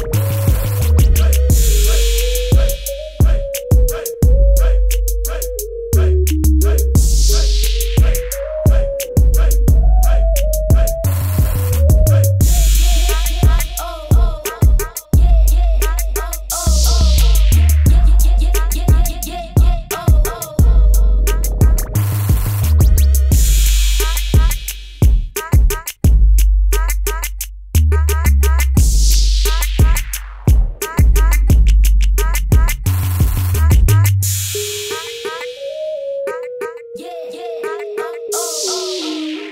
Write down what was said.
(no speech)